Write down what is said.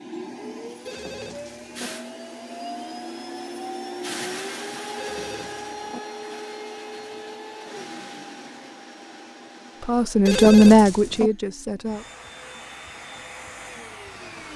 Parsonage on the nag which he had just set up.